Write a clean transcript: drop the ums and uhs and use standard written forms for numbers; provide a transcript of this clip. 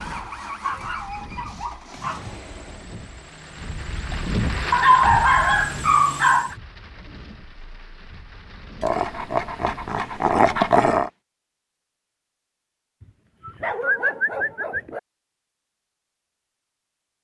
(no speech)